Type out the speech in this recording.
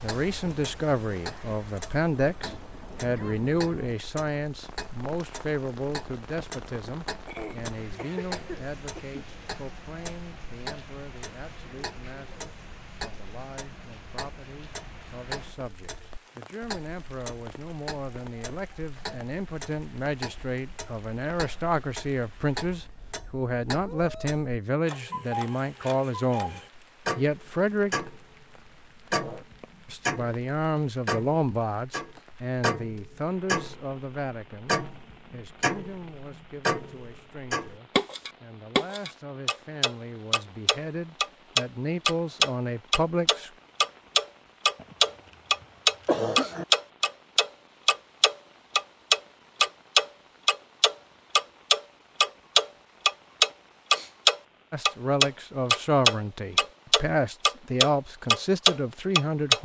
The recent discovery of the Pandects had renewed a science most favorable to despotism, and his venal advocates proclaimed the emperor the absolute master of the lives and property of his subjects. The German emperor was no more than the elective and impotent magistrate of an aristocracy of princes who had not left him a village that he might call his own. Yet Frederick, by the arms of the Lombards and the thunders of the Vatican, his kingdom was given to a stranger, and the last of his family was beheaded at Naples on a public relics of sovereignty. Past the Alps consisted of 300